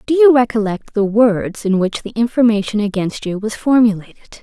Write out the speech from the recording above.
Do you recollect the words in which the information against you was formulated?